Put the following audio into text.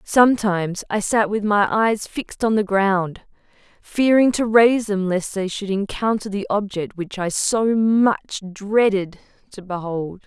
Sometimes I sat with my eyes fixed on the ground, fearing to raise them lest they should encounter the object which I so much dreaded to behold.